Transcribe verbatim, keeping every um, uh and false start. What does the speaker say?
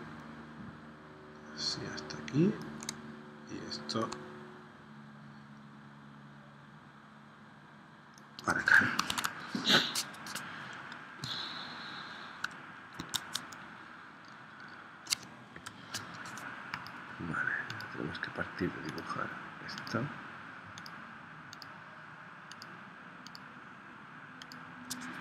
Así hasta aquí. Y esto para acá. Vale, tenemos que partir de dibujar esta.